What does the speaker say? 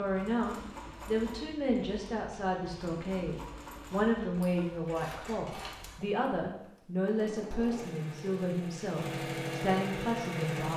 Growing up, there were two men just outside the stockade, one of them waving a white cloth, the other, no less a person than Silver himself, standing placidly behind.